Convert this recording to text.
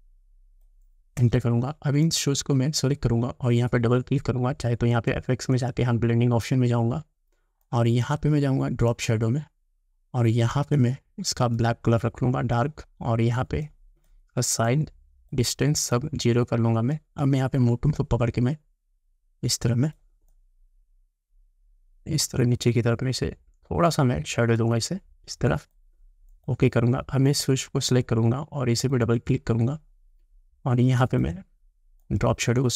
Enter करूँगा। अभी इन shows को मैं सेलेक्ट करूँगा और यहाँ पे डबल क्लिक करूँगा। चाहे तो यहाँ पे एफेक्ट्स में जाके हम ब्लेंडिंग ऑप्शन में जाऊँगा और यहाँ पे मैं जाऊँगा ड्रॉप शेडो में और यहाँ पे मैं इसका ब्लैक कलर रख लूँगा डार्क और यहाँ पे साइड डिस्टेंस सब 0 कर लूँगा मैं। अब मैं यहाँ पे मोटूम को पकड़ के मैं इस तरह नीचे की तरफ में इसे थोड़ा सा मैं शेडो दूँगा इसे इस तरफ। ओके करूँगा। अब मैं स्विच को सिलेक्ट करूँगा और इसे भी डबल क्लिक करूँगा और यहाँ पे मैं ड्रॉप शेडो को